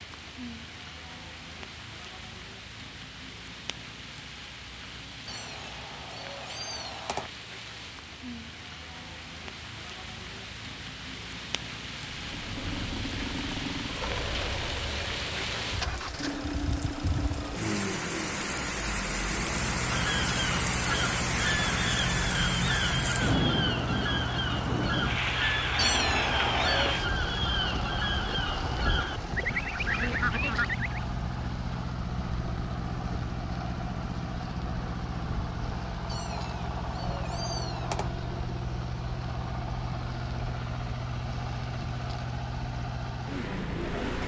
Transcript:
Mm. Mm.